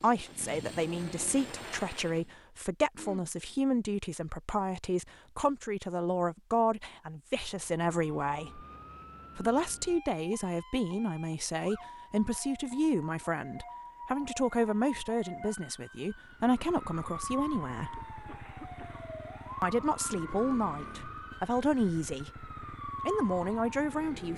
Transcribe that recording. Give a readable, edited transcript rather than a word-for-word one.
I should say that they mean deceit, treachery, forgetfulness of human duties and proprieties, contrary to the law of God, and vicious in every way. For the last 2 days I have been, I may say, in pursuit of you, my friend, having to talk over most urgent business with you, and I cannot come across you anywhere. I did not sleep all night. I felt uneasy. In the morning I drove round to you